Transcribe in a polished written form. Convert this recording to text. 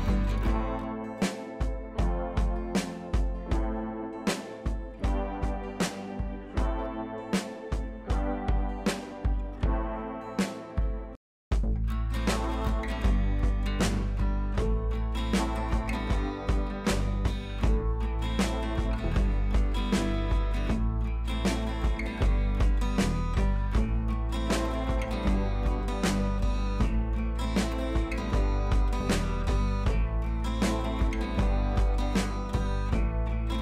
(no speech)